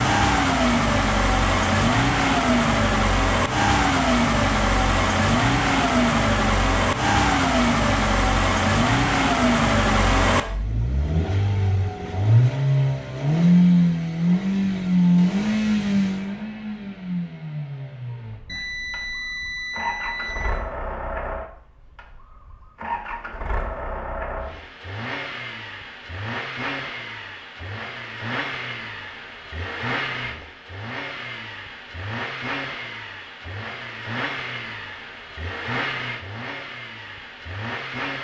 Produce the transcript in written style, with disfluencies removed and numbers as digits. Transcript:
(no speech)